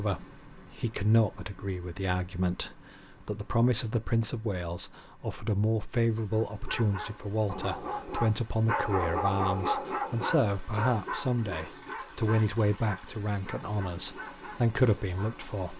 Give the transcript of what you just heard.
He could not but agree with the argument that the promise of the Prince of Wales offered a more favourable opportunity for Walter to enter upon the career of arms, and so, perhaps, some day, to win his way back to rank and honours, than could have been looked for.